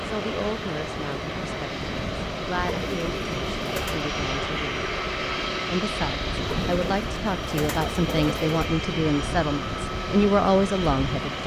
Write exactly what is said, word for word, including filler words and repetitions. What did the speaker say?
So the old nurse mounted her spectacles, glad of the invitation, and began to read. And besides, I would like to talk to you about some things they want me to do in the settlements, and you were always a long-headed